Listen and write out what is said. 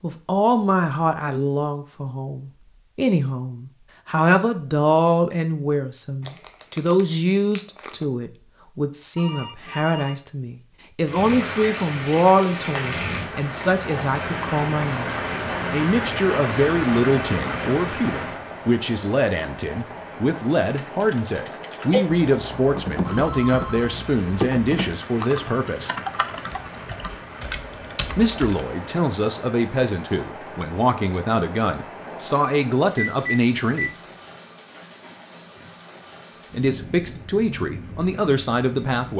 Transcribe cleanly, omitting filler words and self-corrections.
With all my heart I long for home, any home, however dull and wearisome to those used to it, would seem a paradise to me, if only free from brawl and tumult, and such as I could call my own. A mixture of very little tin or pewter, which is lead and tin, with lead hardens it. We read of sportsmen melting up their spoons and dishes for this purpose. Mr. Lloyd tells us of a peasant who, when walking without a gun, saw a glutton up in a tree, and is fixed to a tree on the other side of the pathway.